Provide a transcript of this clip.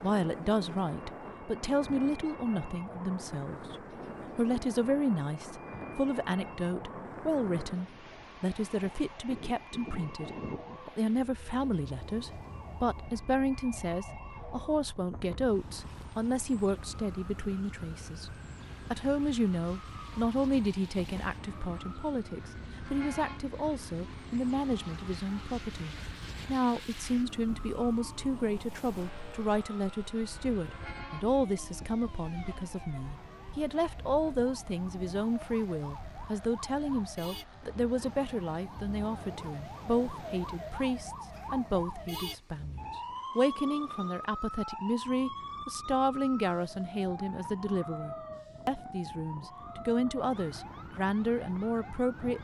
Violet does write, but tells me little or nothing of themselves. Her letters are very nice, full of anecdote, well written, letters that are fit to be kept and printed. But they are never family letters. But, as Barrington says, a horse won't get oats unless he works steady between the traces. At home, as you know, not only did he take an active part in politics, but he was active also in the management of his own property. Now it seems to him to be almost too great a trouble to write a letter to his steward, and all this has come upon him because of me. He had left all those things of his own free will, as though telling himself that there was a better life than they offered to him. Both hated priests, and both hated Spaniards. Wakening from their apathetic misery, the starveling garrison hailed him as the deliverer. He left these rooms to go into others, grander and more appropriate